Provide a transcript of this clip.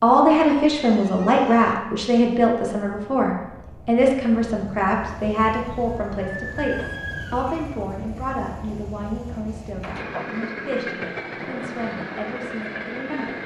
All they had to fish from was a light raft, which they had built the summer before. In this cumbersome craft, they had to pull from place to place. All been born and brought up near the winding Conestoga, and fished and swam ever since they could remember.